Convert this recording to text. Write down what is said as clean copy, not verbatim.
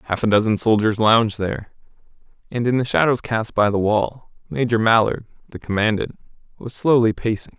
Half a dozen soldiers lounged there, and in the shadows cast by the wall, Major Mallard, the commandant, was slowly pacing.